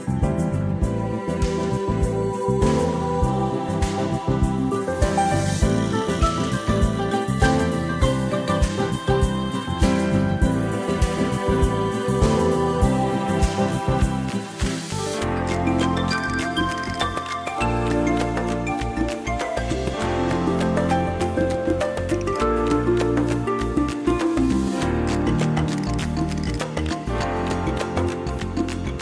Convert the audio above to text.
(no speech)